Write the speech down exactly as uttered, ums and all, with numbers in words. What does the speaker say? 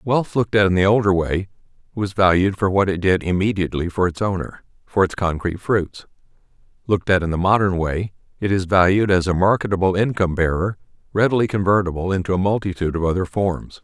Wealth looked at in the older way was valued for what it did immediately for its owner, for its concrete fruits. Looked at in the modern way, it is valued as a marketable income bearer, readily convertible into a multitude of other forms.